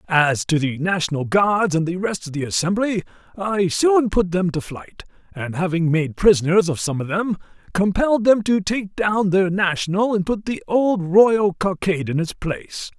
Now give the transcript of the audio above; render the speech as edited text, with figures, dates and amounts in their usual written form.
As to the National Guards and the rest of the assembly, I soon put them to flight, and having made prisoners of some of them, compelled them to take down their national and put the old royal cockade in its place.